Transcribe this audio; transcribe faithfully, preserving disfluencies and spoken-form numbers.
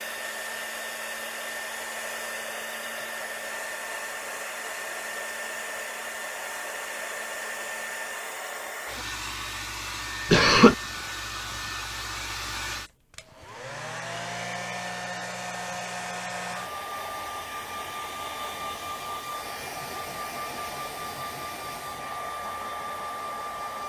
(no speech)